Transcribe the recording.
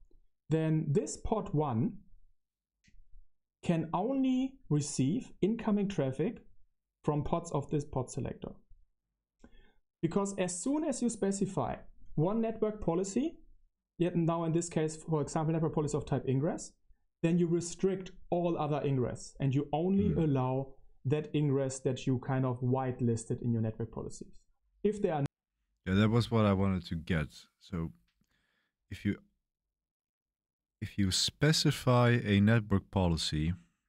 then this port 1 can only receive incoming traffic from pods of this pod selector. Because as soon as you specify one network policy, yet now in this case, for example, network policy of type ingress, then you restrict all other ingress and you only allow that ingress that you kind of whitelisted in your network policies. If they are... Yeah, that was what I wanted to get. So if you specify a network policy